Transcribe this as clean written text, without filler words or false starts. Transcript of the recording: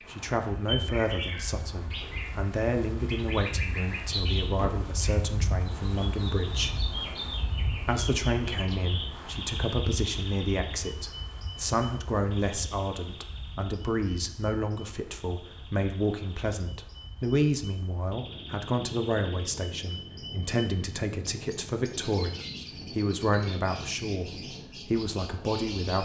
She travelled no further than Sutton, and there lingered in the waiting room till the arrival of a certain train from London Bridge. As the train came in, she took up a position near the exit. The sun had grown less ardent, and a breeze, no longer fitful, made walking pleasant. Louise, meanwhile, had gone to the railway station, intending to take a ticket for Victoria. He was roaming about the shore. He was like a body without